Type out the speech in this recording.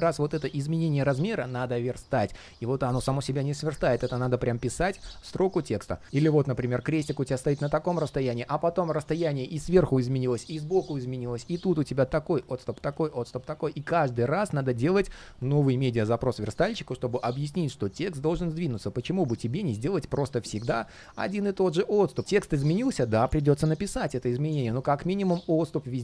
как раз вот это изменение размера надо верстать. И вот оно само себя не сверстает, это надо прям писать строку текста. Или вот, например, крестик у тебя стоит на таком расстоянии, а потом расстояние и сверху изменилось, и сбоку изменилось, и тут у тебя такой отступ, такой отступ, такой. И каждый раз надо делать новый медиазапрос верстальщику, чтобы объяснить, что текст должен сдвинуться. Почему бы тебе не сделать просто всегда один и тот же отступ? Текст изменился, да, придется написать это изменение, но как минимум отступ везде